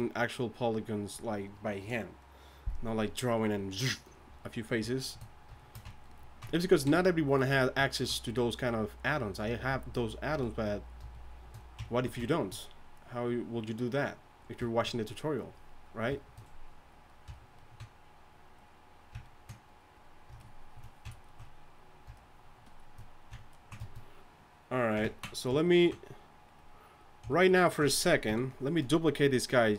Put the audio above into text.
actual polygons like by hand, not like drawing and a few faces. It's because not everyone has access to those kind of add-ons. I have those add-ons, but what if you don't? How would you do that if you're watching the tutorial, right? Alright, so let me, right now for a second, let me duplicate this guy